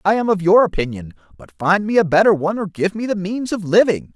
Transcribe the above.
I am of your opinion, but find me a better one or give me the means of living.